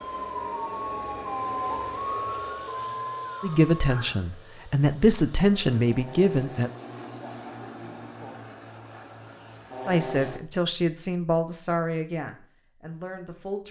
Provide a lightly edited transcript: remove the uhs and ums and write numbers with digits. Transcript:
Give attention, and that this attention may be given at decisive until she had seen Baldassare again, and learned the full